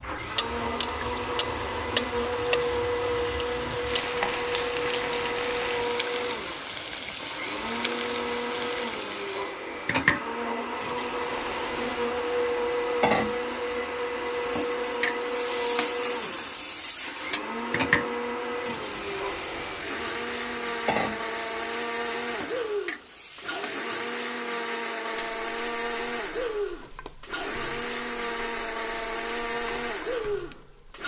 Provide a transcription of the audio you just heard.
(no speech)